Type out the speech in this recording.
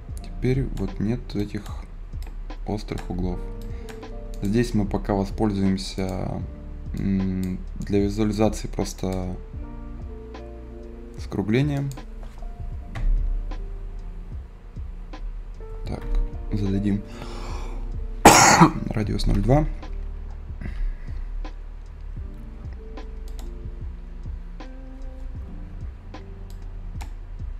Теперь вот нет этих острых углов. Здесь мы пока воспользуемся для визуализации просто скруглением. Так, зададим радиус 0,2.